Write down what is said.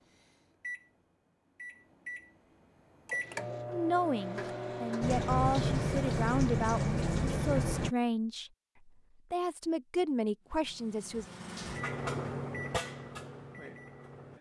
Knowing, and yet all she said around about was so strange. They asked him a good many questions as to his...